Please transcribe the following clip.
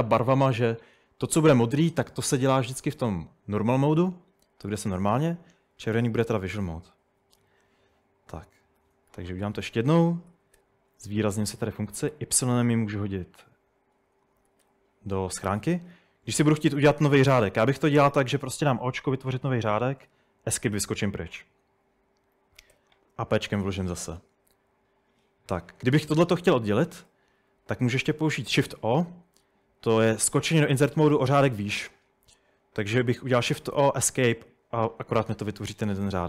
barvama, že to, co bude modrý, tak to se dělá vždycky v tom normal modu, to, kde jsem normálně, červený bude teda visual mode. Tak, takže udělám to ještě jednou, zvýrazním si tady funkci, y mi můžu hodit do schránky. Když si budu chtít udělat nový řádek, já bych to dělal tak, že prostě dám očko, vytvořit nový řádek, escape vyskočím pryč. A péčkem vložím zase. Tak, kdybych tohleto chtěl oddělit, tak můžu ještě použít Shift O, to je skočení do insert modu o řádek výš. Takže bych udělal Shift O, escape a akorát mi to vytvoří ten jeden řádek.